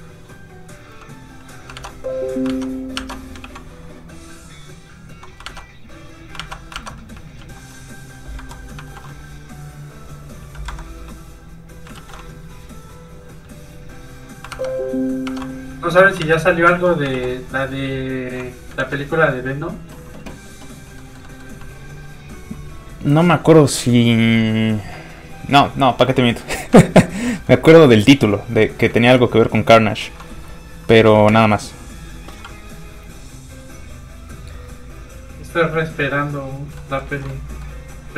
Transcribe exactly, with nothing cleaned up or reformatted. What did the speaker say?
¿No saben si ya salió algo de la de la película de Venom? No me acuerdo si... No, no, ¿para qué te miento? Me acuerdo del título, de que tenía algo que ver con Carnage, pero nada más. Estoy esperando la peli.